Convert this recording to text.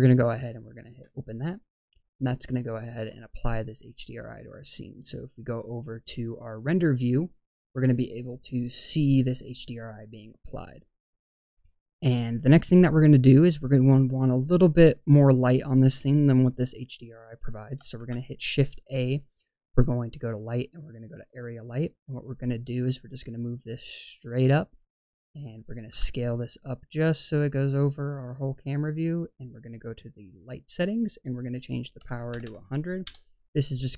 We're going to go ahead and we're going to hit open that. And that's going to go ahead and apply this HDRI to our scene. So if we go over to our render view, we're going to be able to see this HDRI being applied. And the next thing that we're going to do is we're going to want a little bit more light on this thing than what this HDRI provides. So we're going to hit Shift A. We're going to go to light and we're going to go to area light. And what we're going to do is we're just going to move this straight up and we're going to scale this up just so it goes over our whole camera view. And we're going to go to the light settings and we're going to change the power to 100. This is just